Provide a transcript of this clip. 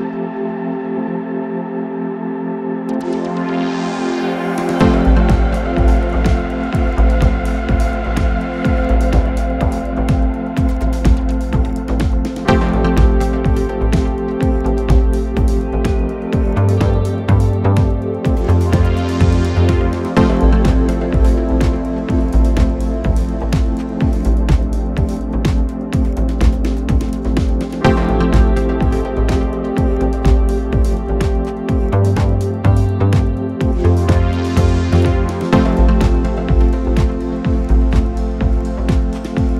(no speech)